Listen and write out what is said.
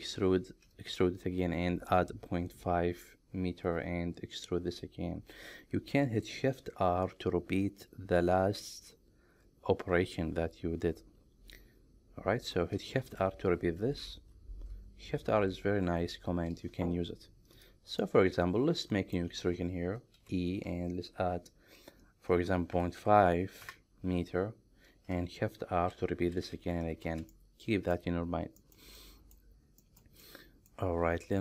extrude it again and add 0.5 meter and extrude this again. You can hit Shift R to repeat the last operation that you did. Alright, so hit Shift R to repeat this. Shift R is very nice command, you can use it. So for example, let's make a new extrusion here, E, and let's add, for example, 0.5 meter, and Shift R to repeat this again and again. Keep that in your mind. Alright,